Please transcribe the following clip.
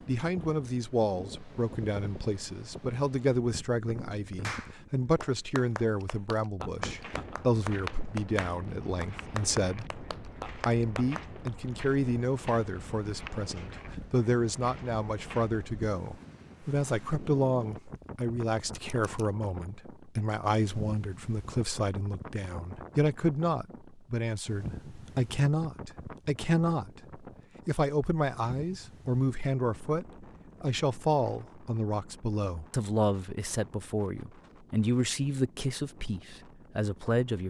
Behind one of these walls, broken down in places, but held together with straggling ivy, and buttressed here and there with a bramble bush, Elzevir put me down at length, and said, I am beat, and can carry thee no farther for this present, though there is not now much farther to go. But as I crept along, I relaxed care for a moment, and my eyes wandered from the cliffside and looked down. Yet I could not, but answered, I cannot, I cannot. If I open my eyes, or move hand or foot, I shall fall on the rocks below. Of love is set before you, and you receive the kiss of peace as a pledge of your